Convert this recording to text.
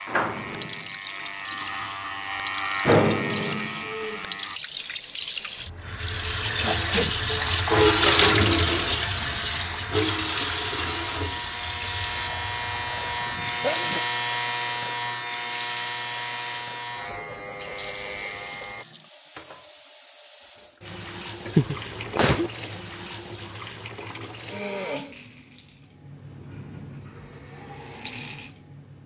(no speech)